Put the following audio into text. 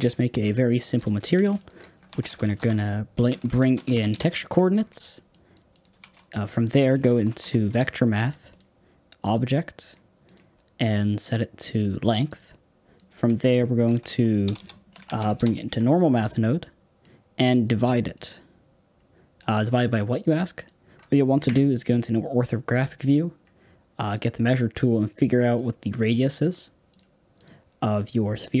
just make a very simple material, which is going to bring in texture coordinates. From there, go into vector math, object, and set it to length. From there, we're going to bring it into normal math node and divide it. Divide by what, you ask? What you'll want to do is go into an orthographic view, get the measure tool and figure out what the radius is of your sphere.